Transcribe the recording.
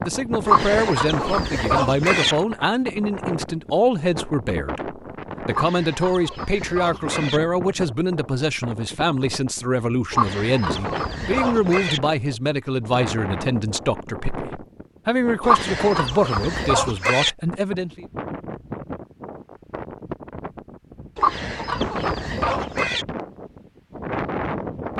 The signal for prayer was then promptly given by megaphone, and in an instant all heads were bared. The commendatore's patriarchal sombrero, which has been in the possession of his family since the revolution of Rienzi, being removed by his medical advisor in attendance, Dr. Pitley. Having requested a quart of buttermilk, this was brought, and evidently...